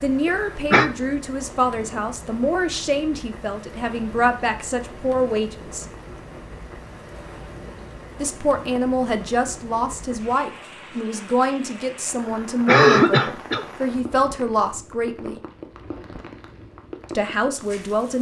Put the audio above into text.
The nearer Peter drew to his father's house, the more ashamed he felt at having brought back such poor wages. This poor animal had just lost his wife, and was going to get someone to mourn over her, for he felt her loss greatly. The house where dwelt